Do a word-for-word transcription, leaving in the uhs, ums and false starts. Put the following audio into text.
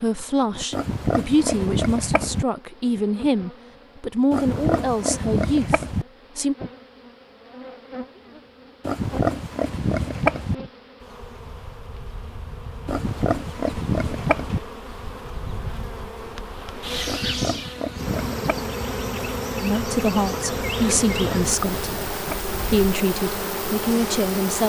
Her flush, the beauty which must have struck even him, but more than all else her youth, seemed... Right to the heart, be seated, Miss Scott, he entreated, taking a chair himself.